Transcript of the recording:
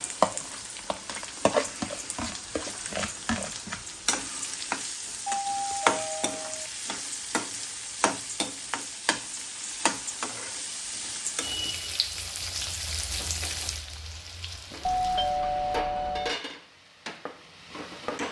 (no speech)